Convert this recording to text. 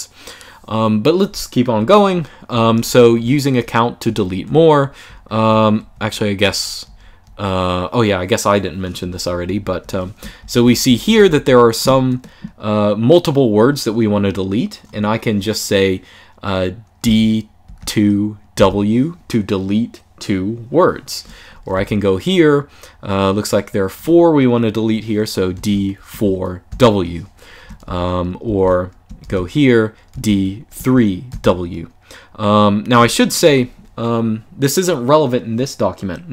But let's keep on going. So using a count to delete more. Actually, I guess... oh yeah, I guess I didn't mention this already, but so we see here that there are some multiple words that we want to delete, and I can just say D2W to delete 2 words. Or I can go here, looks like there are 4 we want to delete here, so D4W. Or go here, D3W. Now I should say, this isn't relevant in this document.